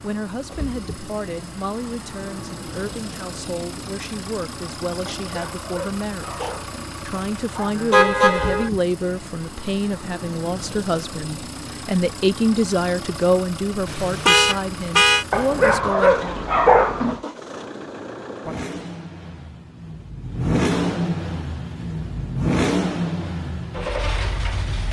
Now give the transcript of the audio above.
When her husband had departed, Molly returned to the Irving household where she worked as well as she had before her marriage, trying to find relief from the heavy labor, from the pain of having lost her husband, and the aching desire to go and do her part beside him while what was going on.